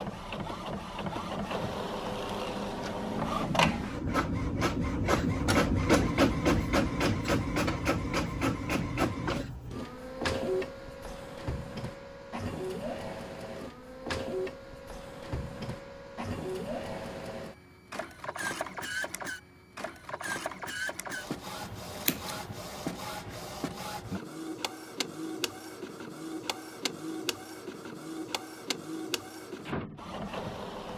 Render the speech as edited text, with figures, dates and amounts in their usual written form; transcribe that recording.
(no speech)